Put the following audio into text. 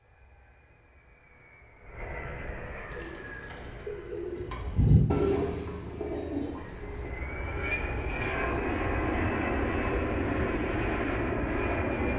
(no speech)